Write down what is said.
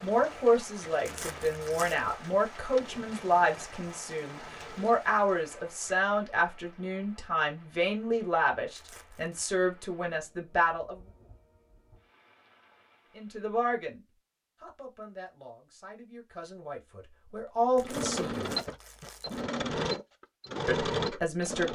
More horses' legs have been worn out, more coachmen's lives consumed, more hours of sound afternoon time vainly lavished, and served to win us the battle of into the bargain. Hop up on that log side of your cousin Whitefoot, where all can see you. As Mr.